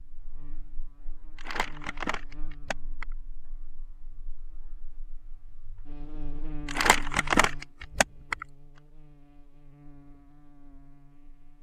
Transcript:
(no speech)